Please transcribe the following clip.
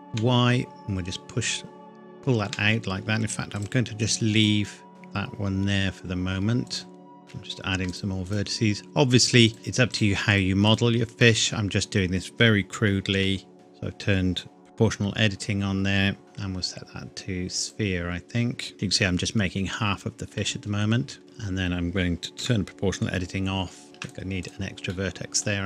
Y, and we'll just pull that out like that. In fact, I'm going to just leave that one there for the moment. I'm just adding some more vertices. Obviously, it's up to you how you model your fish. I'm just doing this very crudely. So I've turned proportional editing on there, and we'll set that to sphere, I think. You can see I'm just making half of the fish at the moment. And then I'm going to turn proportional editing off. I think I need an extra vertex there.